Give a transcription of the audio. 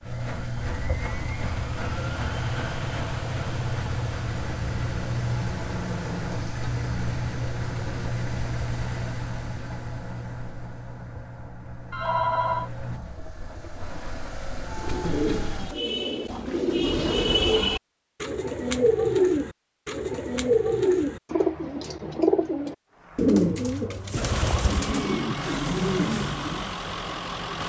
(no speech)